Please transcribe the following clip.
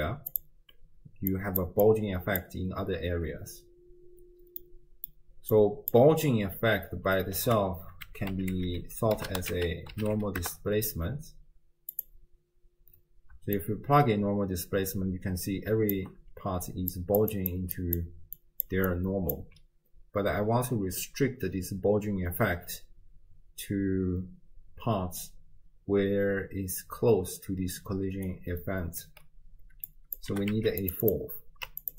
you have a bulging effect in other areas. So bulging effect by itself can be thought as a normal displacement. So if you plug in normal displacement, you can see every part is bulging into their normal. But I want to restrict this bulging effect to parts where it's close to this collision event. So we need a fourth.